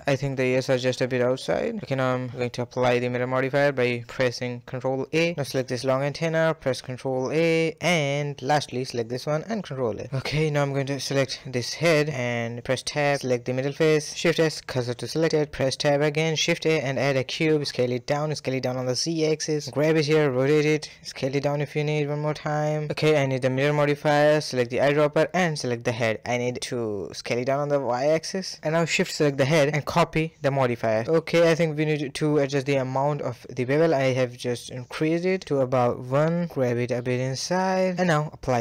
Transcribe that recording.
I think the ESR is just a bit outside. Okay, now I'm going to apply the emitter modifier by pressing Ctrl A. Now select this long antenna, press Ctrl A, and lastly select this one and Ctrl A. Okay, now I'm going to select this head and press tab, select the middle face, Shift S, cursor to selected, press tab again, Shift A, and add a cube, scale it down on the Z axis, grab it here, rotate it, scale it down if you need one more time. Okay, I need the mirror modifier, select the eyedropper and select the head. I need to scale it down on the Y axis, and now shift select the head and copy the modifier. Okay, I think we need to adjust the amount of the bevel. I have just increased it to about 1, grab it a bit inside, and now apply